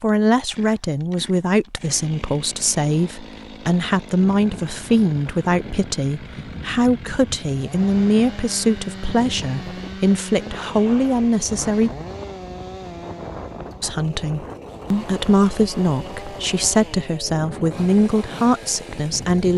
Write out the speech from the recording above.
For unless Reddin was without this impulse to save, and had the mind of a fiend without pity, how could he, in the mere pursuit of pleasure, inflict wholly unnecessary hunting? At Martha's knock, she said to herself with mingled heartsickness and